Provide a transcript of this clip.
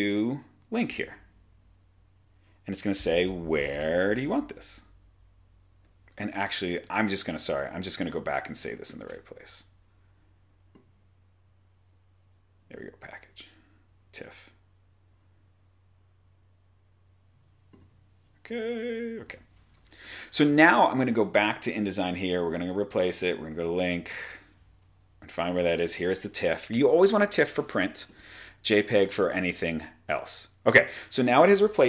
to link here. And it's going to say, where do you want this? And actually, I'm just going to go back and save this in the right place. There we go, package, TIFF. Okay. So now I'm going to go back to InDesign here. We're going to replace it. We're going to go to link and find where that is. Here's the TIFF. You always want a TIFF for print, JPEG for anything else. Okay, so now it has replaced